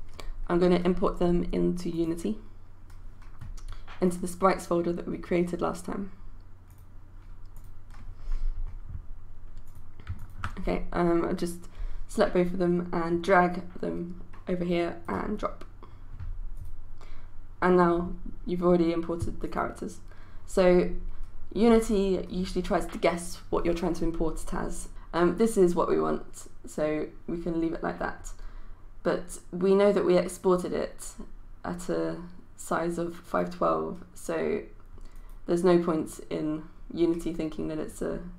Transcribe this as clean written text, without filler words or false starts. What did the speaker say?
I'm going to import them into Unity, into the sprites folder that we created last time. Okay, I'll just select both of them and drag them over here and drop. And now you've already imported the characters. So Unity usually tries to guess what you're trying to import it as. This is what we want, so we can leave it like that. But we know that we exported it at a size of 512, so there's no point in Unity thinking that it's a